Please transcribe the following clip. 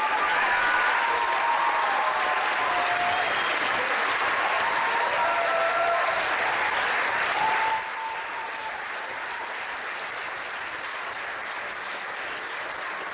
(no speech)